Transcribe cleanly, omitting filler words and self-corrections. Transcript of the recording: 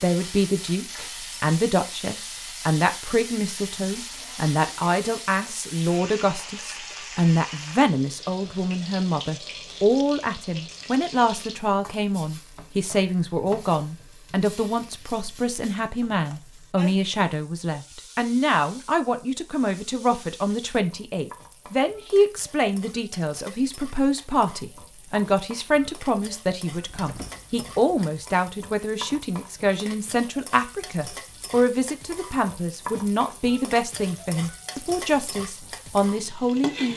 there would be the Duke and the Duchess, and that prig Mistletoe, and that idle ass Lord Augustus, and that venomous old woman her mother, all at him. When at last the trial came on, his savings were all gone, and of the once prosperous and happy man, only a shadow was left. And now I want you to come over to Rufford on the 28th. Then he explained the details of his proposed party, and got his friend to promise that he would come. He almost doubted whether a shooting excursion in Central Africa or a visit to the Pampas would not be the best thing for him. The poor Justice, on this holy eve,